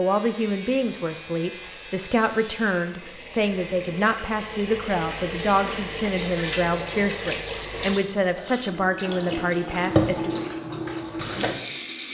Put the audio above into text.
While the human beings were asleep, the scout returned, saying that they could not pass through the crowd, for the dogs had scented him and growled fiercely, and would set up such a barking when the party passed as to